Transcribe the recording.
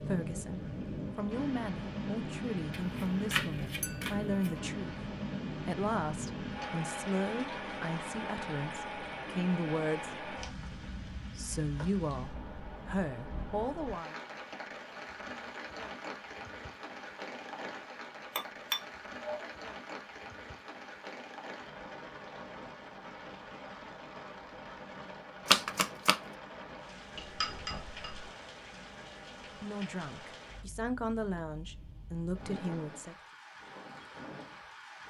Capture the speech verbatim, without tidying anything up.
Ferguson, from your manner, more truly than from this woman, I learned the truth. At last, in slow, icy utterance, came the words, "So you are her." All the while, nor drunk. She sank on the lounge and looked at him with such